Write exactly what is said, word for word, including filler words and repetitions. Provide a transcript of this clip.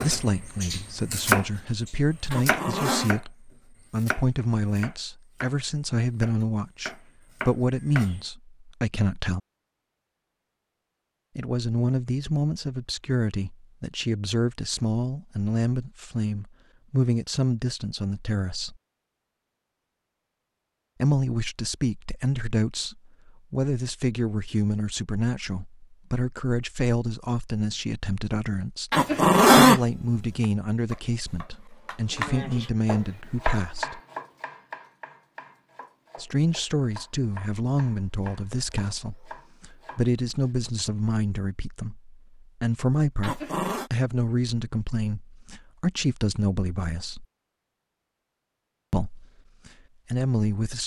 "This light, lady," said the soldier, "has appeared tonight as you see it, on the point of my lance, ever since I have been on watch, but what it means I cannot tell." It was in one of these moments of obscurity that she observed a small and lambent flame moving at some distance on the terrace. Emily wished to speak to end her doubts whether this figure were human or supernatural, but her courage failed as often as she attempted utterance. The light moved again under the casement, and she faintly demanded who passed. Strange stories, too, have long been told of this castle, but it is no business of mine to repeat them, and for my part, I have no reason to complain. Our chief does nobly by us. And Emily, with a